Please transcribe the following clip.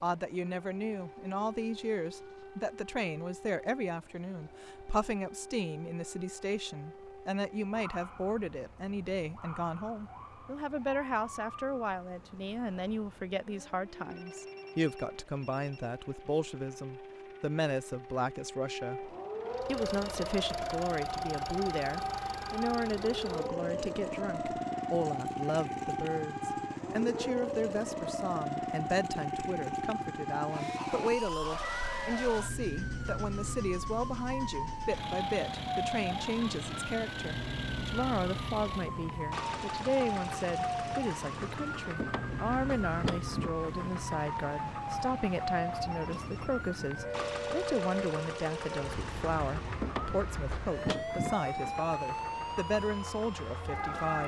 Odd that you never knew, in all these years, that the train was there every afternoon, puffing up steam in the city station, and that you might have boarded it any day and gone home. You'll have a better house after a while, Antonia, and then you will forget these hard times. You've got to combine that with Bolshevism, the menace of Blackest Russia. It was not sufficient glory to be a blue there, nor an additional glory to get drunk. Olaf loved the birds, and the cheer of their vesper song and bedtime twitter comforted Alan. But wait a little, and you will see that when the city is well behind you, bit by bit, the train changes its character. Tomorrow the fog might be here, but today one said, it is like the country. Arm in arm they strolled in the side garden, stopping at times to notice the crocuses, and to wonder when the daffodils would flower. Portsmouth coached beside his father, the veteran soldier of 55.